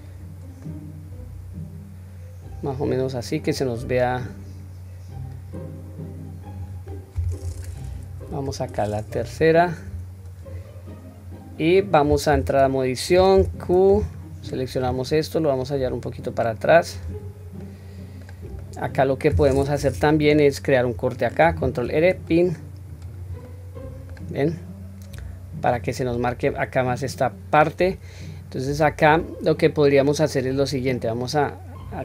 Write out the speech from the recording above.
Más o menos así, que se nos vea. Vamos acá a la tercera. Y vamos a entrar a modo edición, Q. Seleccionamos esto, lo vamos a hallar un poquito para atrás. Acá lo que podemos hacer también es crear un corte acá, control R, pin. ¿Ven? Para que se nos marque acá más esta parte. Entonces acá lo que podríamos hacer es lo siguiente. Vamos a